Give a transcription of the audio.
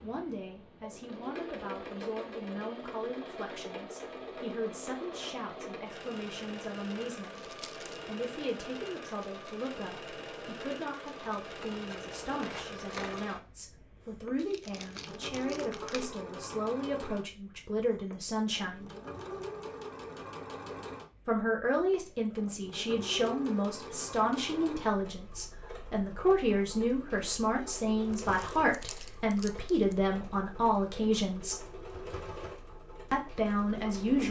One day, as he wandered about absorbed in melancholy reflections, he heard sudden shouts and exclamations of amazement, and if he had taken the trouble to look up he could not have helped being as astonished as everyone else, for through the air a chariot of crystal was slowly approaching which glittered in the sunshine. From her earliest infancy she had shown the most astonishing intelligence, and the courtiers knew her smart sayings by heart and repeated them on all occasions. Sat down as usual